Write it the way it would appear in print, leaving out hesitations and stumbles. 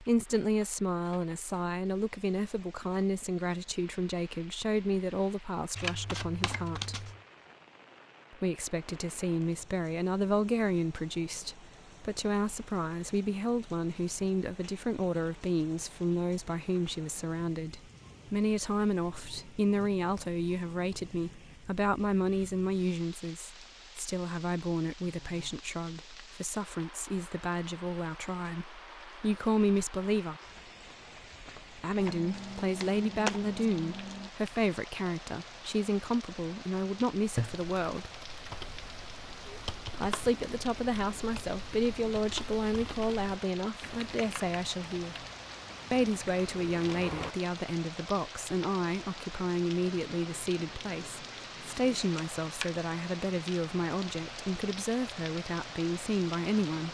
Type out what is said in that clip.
Instantly a smile and a sigh and a look of ineffable kindness and gratitude from Jacob showed me that all the past rushed upon his heart. We expected to see in Miss Berry another vulgarian produced, but to our surprise we beheld one who seemed of a different order of beings from those by whom she was surrounded. Many a time and oft, in the Rialto you have rated me, about my monies and my usances, still have I borne it with a patient shrug, for sufferance is the badge of all our tribe. You call me Misbeliever. Abingdon plays Lady Babbladoon, her favourite character. She is incomparable, and I would not miss it for the world. I sleep at the top of the house myself, but if your lordship will only call loudly enough, I dare say I shall hear. Bade his way to a young lady at the other end of the box, and I, occupying immediately the seated place, stationed myself so that I had a better view of my object and could observe her without being seen by anyone.